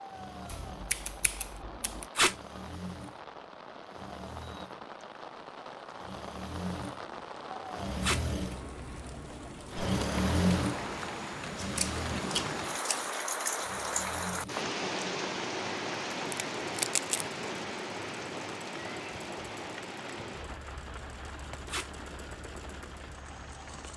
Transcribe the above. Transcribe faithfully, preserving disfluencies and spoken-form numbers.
(no speech)